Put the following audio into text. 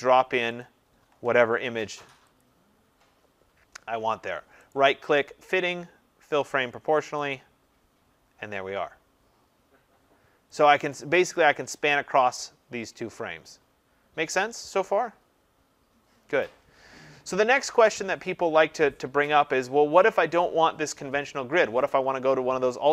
drop in whatever image I want there. Right-click, fitting, fill frame proportionally, and there we are. So I can span across these two frames. Make sense so far? Good. So the next question that people like to bring up is, well, what if I don't want this conventional grid? What if I want to go to one of those